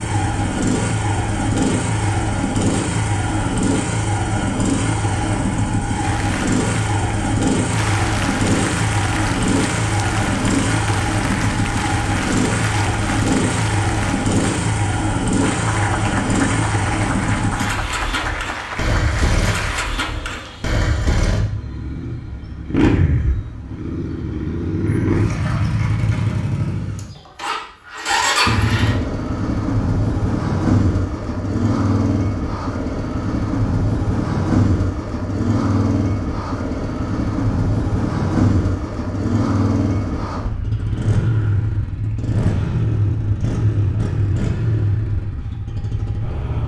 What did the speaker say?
(no speech)